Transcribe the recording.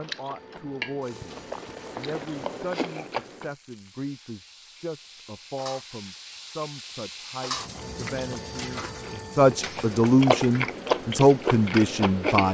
one ought to avoid him, and every sudden excessive grief is just a fall from some such height to vanity, such a delusion is whole conditioned by